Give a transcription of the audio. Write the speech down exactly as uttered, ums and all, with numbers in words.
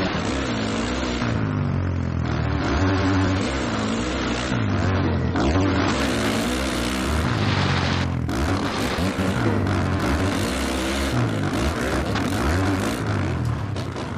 (no speech)